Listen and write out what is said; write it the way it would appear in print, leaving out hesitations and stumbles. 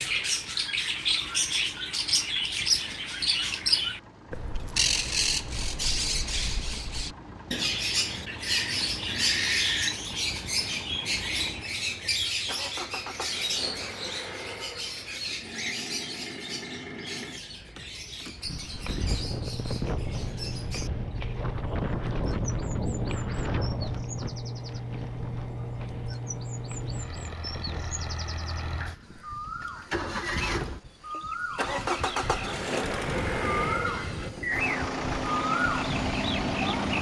(no speech)